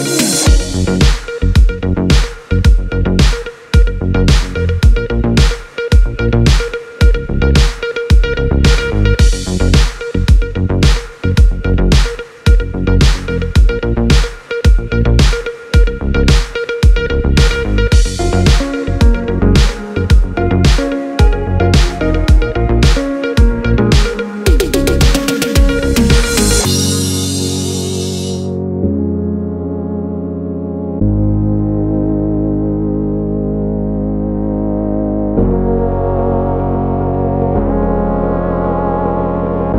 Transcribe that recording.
(no speech)